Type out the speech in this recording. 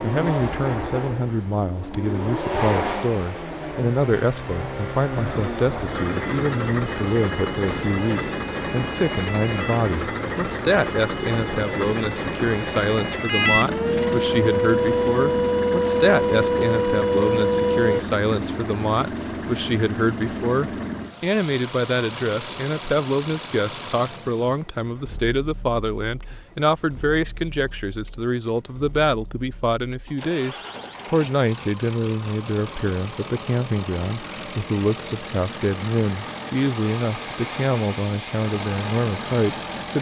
and having returned 700 miles to get a new supply of stores and another escort, I find myself destitute of even the means to live but for a few weeks, and sick in mind and body. "What's that?" asked Anna Pavlovna, securing silence for the mott, which she had heard before. "What's that?" asked Anna Pavlovna, securing silence for the mott, which she had heard before. Animated by that address, Anna Pavlovna's guests talked for a long time of the state of the fatherland, and offered various conjectures as to the result of the battle to be fought in a few days. Toward night they generally made their appearance at the camping ground with the looks of half-dead men. Easily enough, but the camels, on account of their enormous height, could